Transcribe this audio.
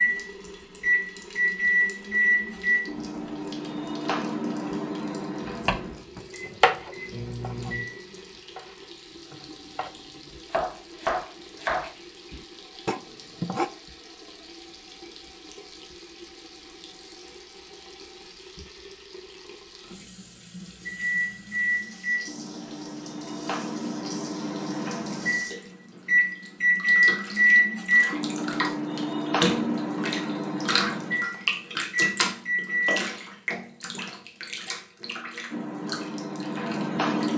(no speech)